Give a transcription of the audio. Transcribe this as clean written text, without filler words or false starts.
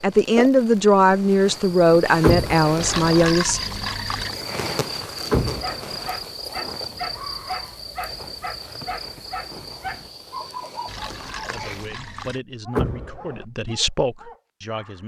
At the end of the drive nearest the road, I met Alice, my youngest. But it is not recorded that he spoke. Jog his